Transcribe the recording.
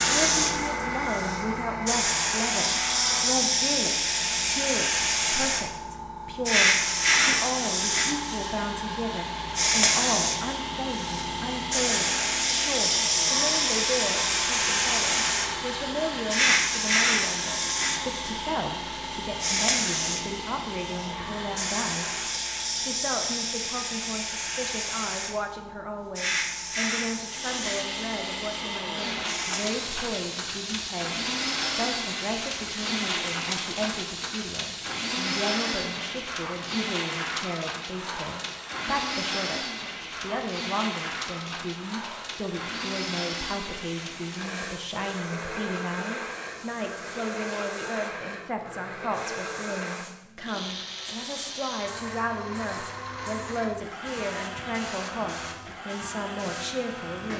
Where we had love without level, love good, true, perfect, pure, to all with equal bound together, and all unfaltering, unfailing, sure, the name they bear, Perfect Father, was familiar enough to the moneylender, to sell, to get money behind to the operator on the poor lad's eyes. She felt Mr. Tulkinghorn's suspicious eyes watching her always, and began to tremble in dread of what he might gain. Grace poised a drooping head, felt an aggressive determination as she entered the studio, and Daniel Burton shifted uneasily in his chair at the bass chair. That's the short of it. The other has long been explained, Susan. Still the extraordinary palpitating Susan, with the shining, pleading eyes. Night closing o'er the earth infects our thoughts with gloom. Come, let us strive to rally mirth, where glows a clear and tranquil hearth, in some more cheerful room.